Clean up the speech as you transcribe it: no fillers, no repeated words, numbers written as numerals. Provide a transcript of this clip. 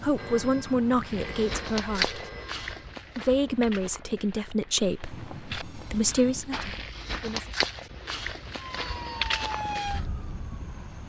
Hope was once more knocking at the gates of her heart. Vague memories had taken definite shape. The mysterious letter, the necessary...